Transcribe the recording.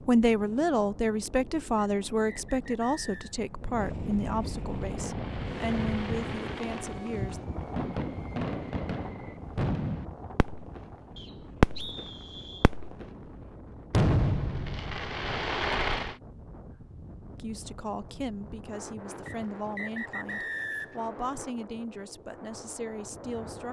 When they were little, their respective fathers were expected also to take part in the obstacle race, and when with the advance of years, used to call Kim because he was the friend of all mankind, while bossing a dangerous but necessary steel structure.